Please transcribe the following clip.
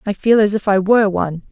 I feel as if I were one.